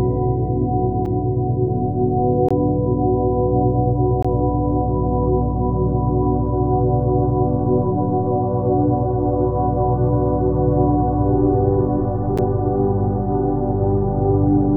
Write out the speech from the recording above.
(no speech)